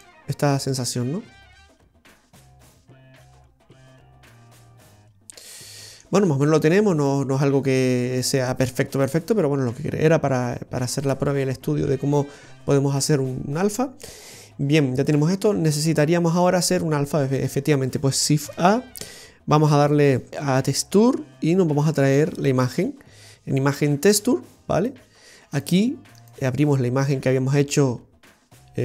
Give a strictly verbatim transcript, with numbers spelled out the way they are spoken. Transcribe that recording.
esta sensación, ¿no? Bueno, más o menos lo tenemos, no, no es algo que sea perfecto, perfecto, pero bueno, lo que era para, para hacer la prueba y el estudio de cómo podemos hacer un, un alfa. Bien, ya tenemos esto, necesitaríamos ahora hacer un alfa, efectivamente, pues Shift A, vamos a darle a Texture y nos vamos a traer la imagen, en imagen Texture, ¿vale? Aquí abrimos la imagen que habíamos hecho